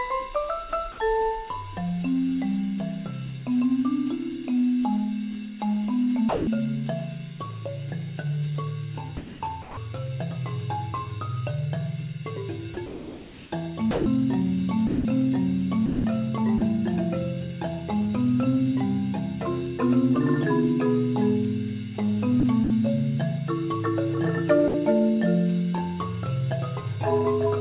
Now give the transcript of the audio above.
(no speech)